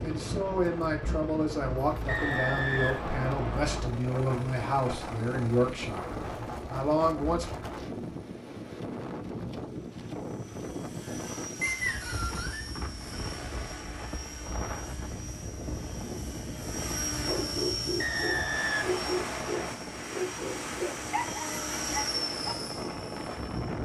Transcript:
And so in my trouble, as I walked up and down the oak-paneled vestibule of my house there in Yorkshire, I longed once more.